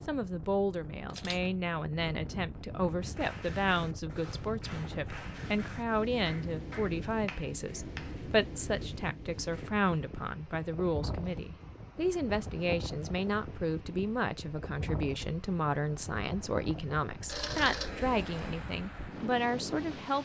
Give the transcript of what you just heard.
Some of the bolder males may now and then attempt to overstep the bounds of good sportsmanship and crowd in to 45 paces, but such tactics are frowned upon by the Rules Committee. These investigations may not prove to be much of a contribution to modern science or economics. They're not dragging anything, but are sort of helping